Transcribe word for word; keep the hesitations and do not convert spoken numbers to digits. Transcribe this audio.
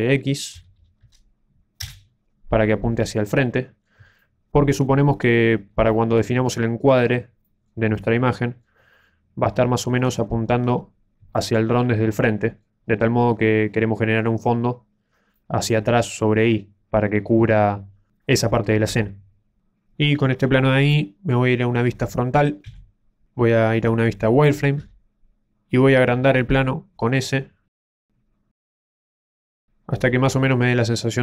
X para que apunte hacia el frente, porque suponemos que para cuando definamos el encuadre de nuestra imagen va a estar más o menos apuntando hacia el dron desde el frente, de tal modo que queremos generar un fondo hacia atrás sobre Y para que cubra esa parte de la escena. Y con este plano de ahí me voy a ir a una vista frontal, voy a ir a una vista wireframe y voy a agrandar el plano con S hasta que más o menos me dé la sensación